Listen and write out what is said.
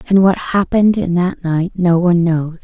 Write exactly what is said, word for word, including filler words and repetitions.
And what happened in that night no one knows.